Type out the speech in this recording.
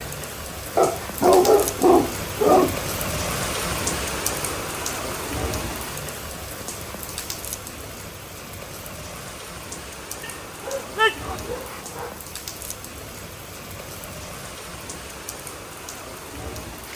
(no speech)